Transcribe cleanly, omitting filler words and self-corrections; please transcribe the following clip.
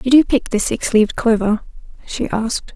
"You do pick this 6-leaved clover?" she asked.